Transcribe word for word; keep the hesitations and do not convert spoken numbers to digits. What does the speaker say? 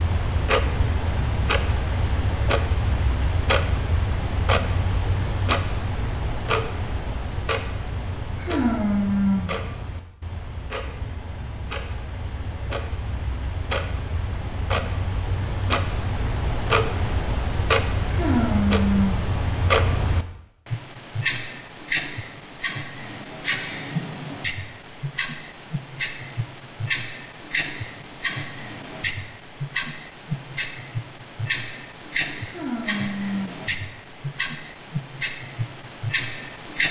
(no speech)